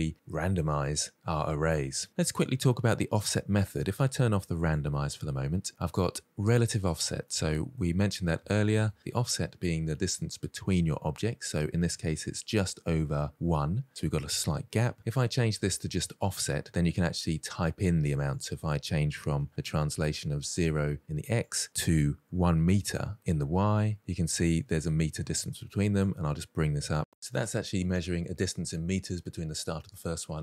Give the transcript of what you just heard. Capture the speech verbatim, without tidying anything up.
randomize our arrays. Let's quickly talk about the offset method. If I turn off the randomize for the moment, I've got relative offset. So we mentioned that earlier, the offset being the distance between your objects. So in this case, it's just over one. So we've got a slight gap. If I change this to just offset, then you can actually type in the amount. So if I change from the translation of zero in the X to one meter in the Y, you can see there's a meter distance between them, and I'll just bring this up. So that's actually measuring a distance in meters between the start of the first one